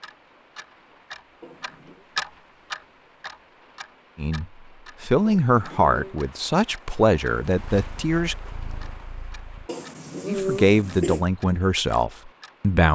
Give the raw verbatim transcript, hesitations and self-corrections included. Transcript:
filling her heart with such pleasure that the tears she forgave the delinquent herself, and bound